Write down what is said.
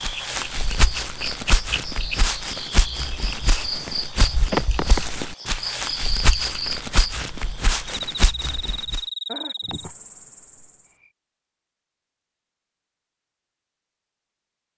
(no speech)